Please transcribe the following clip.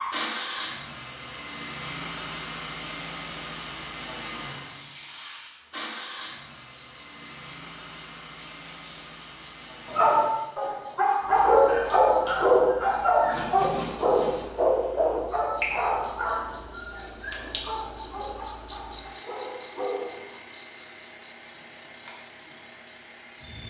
(no speech)